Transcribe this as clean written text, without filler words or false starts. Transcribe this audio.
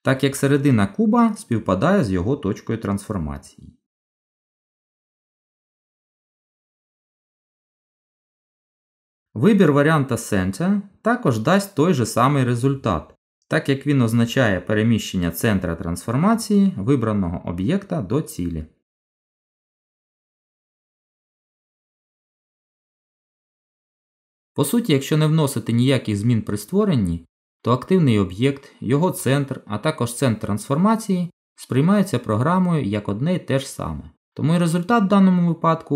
так як середина куба співпадає з його точкою трансформації. Вибір варіанта Center також дасть той же самий результат, так як він означає переміщення центра трансформації вибраного об'єкта до цілі. По суті, якщо не вносити ніяких змін при створенні, то активний об'єкт, його центр, а також центр трансформації сприймаються програмою як одне й те ж саме. Тому і результат в даному випадку